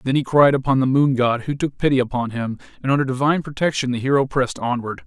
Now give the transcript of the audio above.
Then he cried upon the moon god, who took pity upon him, and under divine protection the hero pressed onward.